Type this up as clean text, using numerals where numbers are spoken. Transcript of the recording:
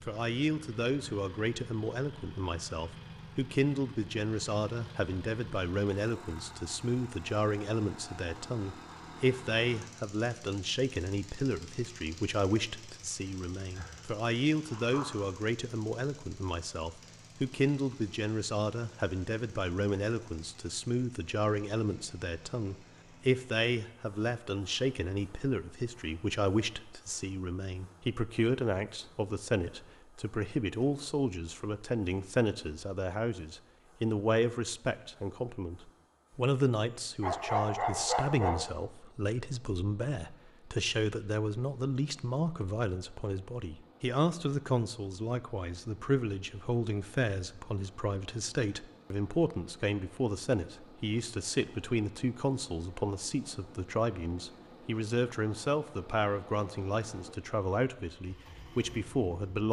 For I yield to those who are greater and more eloquent than myself, who kindled with generous ardour have endeavoured by Roman eloquence to smooth the jarring elements of their tongue, if they have left unshaken any pillar of history which I wished to see remain. For I yield to those who are greater and more eloquent than myself, who kindled with generous ardour have endeavoured by Roman eloquence to smooth the jarring elements of their tongue, if they have left unshaken any pillar of history which I wished to see remain. He procured an act of the Senate to prohibit all soldiers from attending senators at their houses in the way of respect and compliment. One of the knights who was charged with stabbing himself laid his bosom bare, to show that there was not the least mark of violence upon his body. He asked of the consuls likewise the privilege of holding fairs upon his private estate. Of importance came before the Senate. He used to sit between the two consuls upon the seats of the tribunes. He reserved for himself the power of granting license to travel out of Italy, which before had belonged